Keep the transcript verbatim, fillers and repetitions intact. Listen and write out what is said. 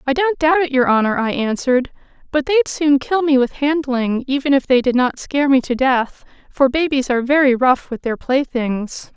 "I don't doubt it, Your Honor," I answered, "but they'd soon kill me with handling, even if they did not scare me to death, for babies are very rough with their playthings."